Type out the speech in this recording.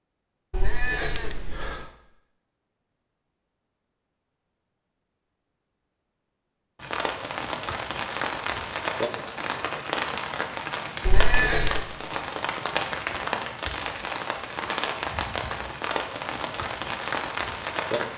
(no speech)